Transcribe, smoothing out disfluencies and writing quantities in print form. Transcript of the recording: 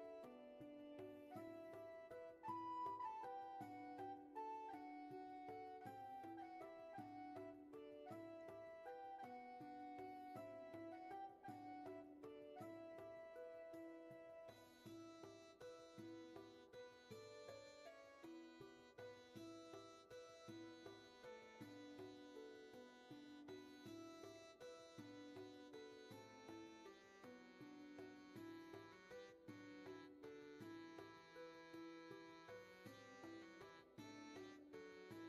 (no speech)